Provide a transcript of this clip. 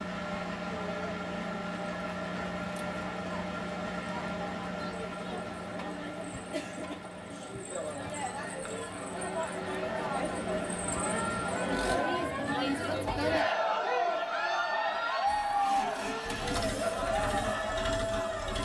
(no speech)